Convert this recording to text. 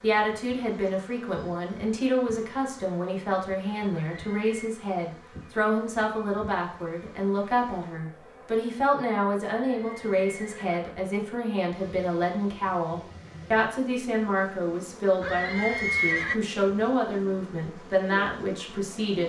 The attitude had been a frequent one, and Tito was accustomed, when he felt her hand there, to raise his head, throw himself a little backward, and look up at her. But he felt now as unable to raise his head as if her hand had been a leaden cowl. Piazza di San Marco was filled by a multitude who showed no other movement than that which preceded